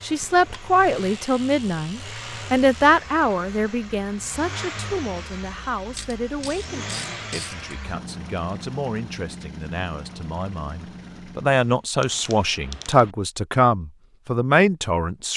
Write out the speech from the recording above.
She slept quietly till midnight, and at that hour there began such a tumult in the house that it awakened her. Infantry cuts and guards are more interesting than ours to my mind, but they are not so swashing. Tug was to come, for the main torrent